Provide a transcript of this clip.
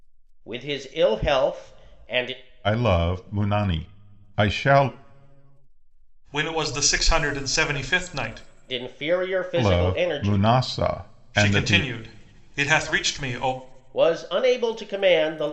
With his ill health and... I love Munani. I shall... When it was the 675th night, inferior physical energy, Munasa, she continued, it hath reached me, O... was unable to command the